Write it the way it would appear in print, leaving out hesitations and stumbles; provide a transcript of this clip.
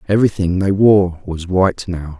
Everything they wore was white now.